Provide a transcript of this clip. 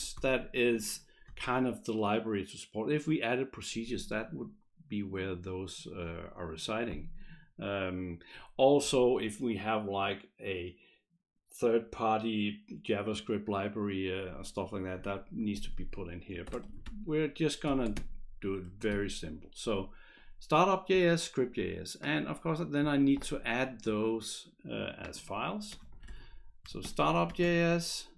that is kind of the library to support. If we added procedures, that would be where those are residing. Also, if we have like a third-party JavaScript library stuff like that, that needs to be put in here. But we're just gonna do it very simple. So startup.js, script.js, and of course then I need to add those as files. So startup.js,